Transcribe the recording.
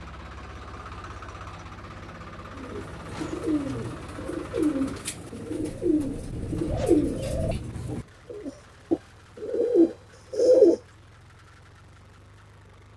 (no speech)